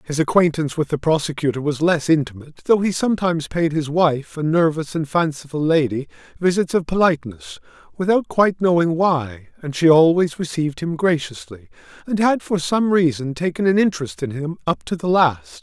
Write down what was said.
His acquaintance with the prosecutor was less intimate, though he sometimes paid his wife, a nervous and fanciful lady, visits of politeness, without quite knowing why, and she always received him graciously, and had for some reason taken an interest in him up to the last.